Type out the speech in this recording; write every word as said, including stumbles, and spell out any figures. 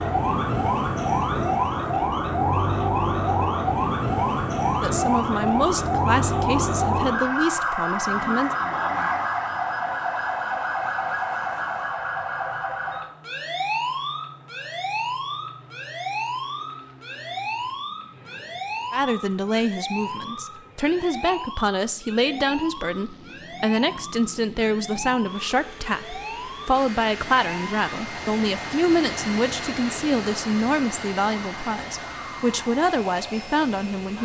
But some of my most classic cases have had the least promising commencement. Rather than delay his movements, turning his back upon us, he laid down his burden, and the next instant there was the sound of a sharp tap, followed by a clatter and rattle, with only a few minutes in which to conceal this enormously valuable prize, which would otherwise be found on him when he